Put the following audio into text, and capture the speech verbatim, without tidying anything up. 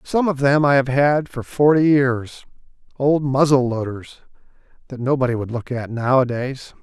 Some of them I have had for forty years, old muzzle loaders that nobody would look at nowadays.